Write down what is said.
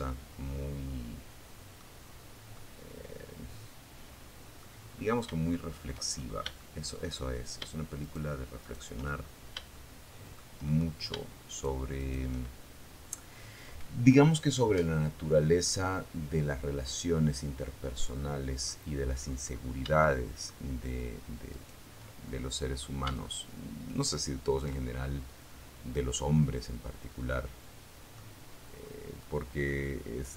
muy, digamos que muy reflexiva. Eso es una película de reflexionar mucho sobre, digamos que sobre la naturaleza de las relaciones interpersonales y de las inseguridades de los seres humanos, no sé si de todos en general, de los hombres en particular, porque